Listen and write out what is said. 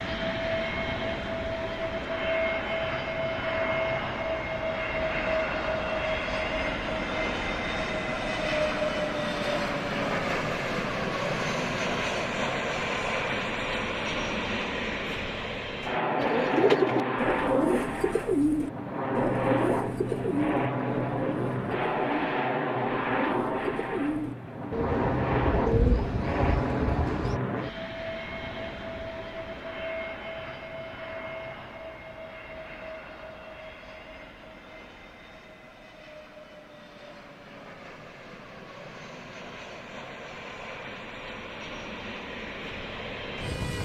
(no speech)